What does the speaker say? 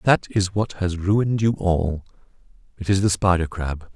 That is what has ruined you all. It is the spider crab.